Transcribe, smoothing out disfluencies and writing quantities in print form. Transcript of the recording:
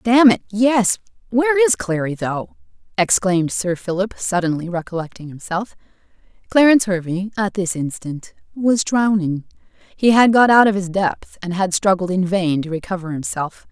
"Damn it, yes. Where is Clary, though?" exclaimed Sir Philip, suddenly recollecting himself. Clarence Hervey, at this instant, was drowning. He had got out of his depth, and had struggled in vain to recover himself.